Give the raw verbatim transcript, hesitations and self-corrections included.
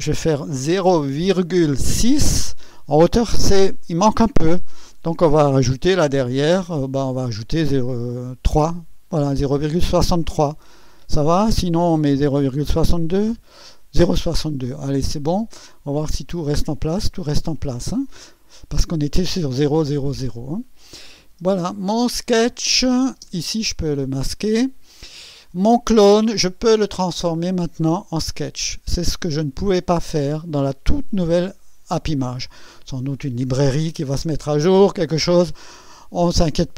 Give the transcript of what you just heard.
je vais faire zéro virgule six. En hauteur, c'est, il manque un peu. Donc on va rajouter là derrière, euh, ben, on va ajouter zéro virgule trois. Voilà, zéro virgule soixante-trois. Ça va? Sinon on met zéro virgule soixante-deux. zéro virgule soixante-deux. Allez, c'est bon. On va voir si tout reste en place. Tout reste en place. Hein, parce qu'on était sur zéro virgule zéro zéro. Hein. Voilà, mon sketch. Ici, je peux le masquer. Mon clone, je peux le transformer maintenant en sketch. C'est ce que je ne pouvais pas faire dans la toute nouvelle AppImage. Sans doute une librairie qui va se mettre à jour, quelque chose. On ne s'inquiète